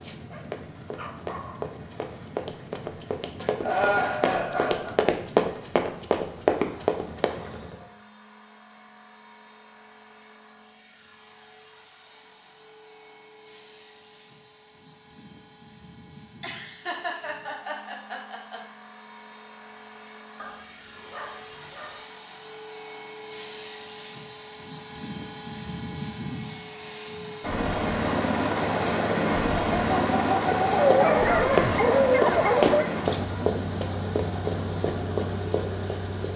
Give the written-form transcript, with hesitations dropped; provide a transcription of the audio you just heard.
(no speech)